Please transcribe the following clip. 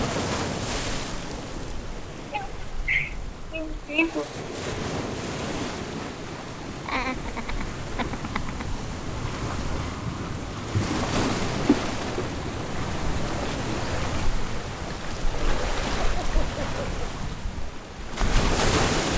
Ibu.